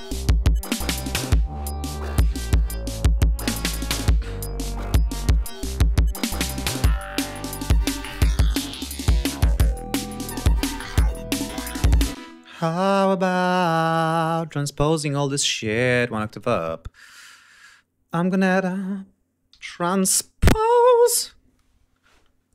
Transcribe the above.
How about transposing all this shit 1 octave up? I'm gonna transpose